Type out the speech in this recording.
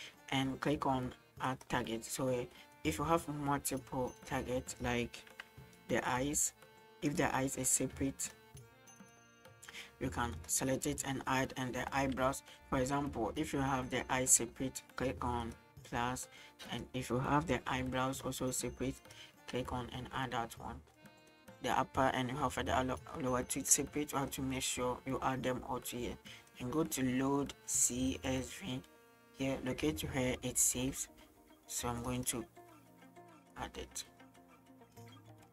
and click on add target. So if you have multiple targets, like the eyes, if the eyes is separate, you can select it and add. And the eyebrows, for example, if you have the eyes separate, click on plus, and if you have the eyebrows also separate, click on and add that one. The upper and you have the lower teeth separate, you have to make sure you add them all to here and go to load CSV. Here locate where it saves, so I'm going to add it.